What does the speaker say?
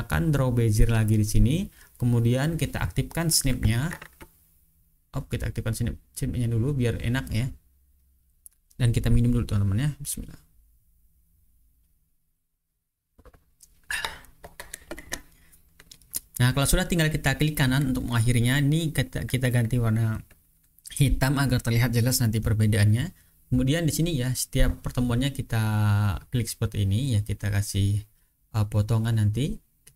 gunakan draw bezier lagi di sini. Kemudian kita aktifkan snapnya. Kita aktifkan snapnya dulu biar enak ya. Dan kita minum dulu teman-teman ya. Bismillah. Nah, kalau sudah tinggal kita klik kanan untuk mengakhirinya. Ini kita ganti warna hitam agar terlihat jelas nanti perbedaannya. Kemudian di sini ya, setiap pertemuannya kita klik seperti ini ya, kita kasih potongan nanti.